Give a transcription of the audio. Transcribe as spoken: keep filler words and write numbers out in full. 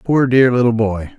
Poor dear little boy.